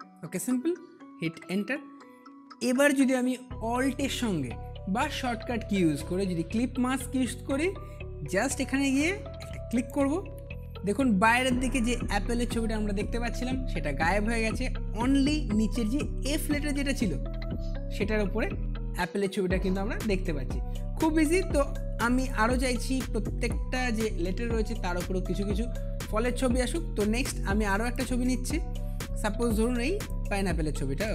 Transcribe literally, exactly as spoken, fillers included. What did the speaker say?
Okay simple, hit enter. এবার যদি আমি অল্টের সঙ্গে বা শর্টকাট কি ইউজ করে যদি ক্লিপ মাস্ক ইউজ করি, জাস্ট এখানে গিয়ে একটা ক্লিক করব, দেখুন বাইরের দিকে যে অ্যাপেলের ছবিটা আমরা দেখতে পাচ্ছিলাম সেটা গায়েব হয়ে গেছে। অনলি নিচের যে এফ লেটার যেটা ছিল সেটার উপরে অ্যাপেলের ছবিটা কিন্তু আমরা দেখতে পাচ্ছি। খুব ইজি। তো আমি আরও চাইছি প্রত্যেকটা যে লেটার রয়েছে তার উপরেও কিছু কিছু ফলের ছবি আসুক। তো নেক্সট আমি আরও একটা ছবি নিচ্ছি, সাপোজ ধরুন এই পাইনঅ্যাপেলের ছবিটা।